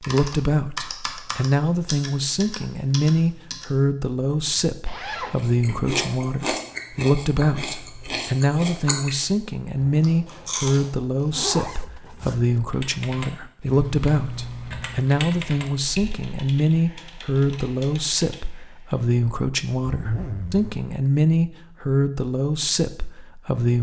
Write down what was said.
He looked about, and now the thing was sinking, and Minnie heard the low sip of the encroaching water. He looked about, and now the thing was sinking, and Minnie heard the low sip of the encroaching water. He looked about, and now the thing was sinking, and Minnie heard the low sip of the encroaching water. Sinking, and Minnie heard the low sip of the